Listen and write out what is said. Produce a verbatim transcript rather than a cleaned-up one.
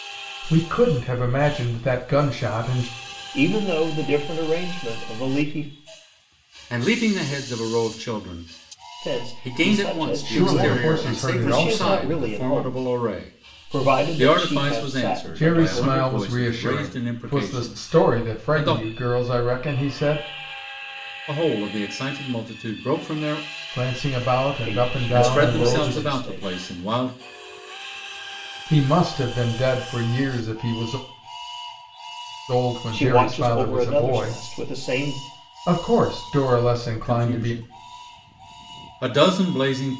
We couldn't have imagined that gunshot, and even though the different arrangement of the leafy and leaping the heads of a row of children, he gained at once the exterior and safer side of the formidable array. Provided the artifice was answered. Jerry's smile was reassuring. It was the story that frightened you girls, I reckon, he said. The whole of the excited multitude broke from their glancing about and up and down and spread themselves about the place in wild. He must have been dead for years if he was old when she Jerry's father was a boy. With the same... Of course, Dora less inclined confusion. to be... A dozen blazing